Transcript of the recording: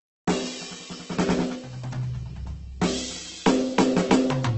(no speech)